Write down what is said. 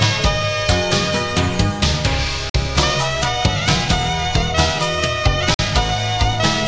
(no speech)